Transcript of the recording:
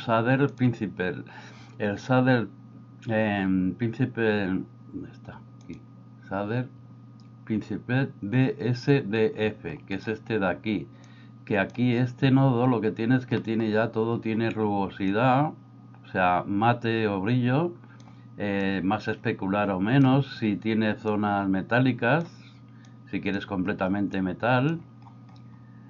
Shader Príncipe. El Shader Príncipe. ¿Dónde está? Aquí. Shader Príncipe BSDF, que es este de aquí. Que aquí este nodo lo que tiene es que tiene ya todo, tiene rugosidad, o sea, mate o brillo, más especular o menos, si tiene zonas metálicas, si quieres completamente metal.